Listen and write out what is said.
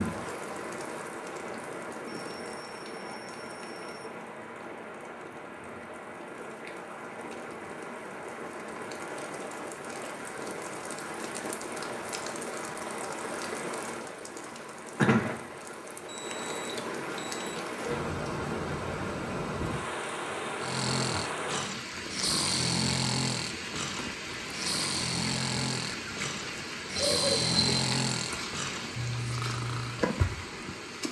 (no speech)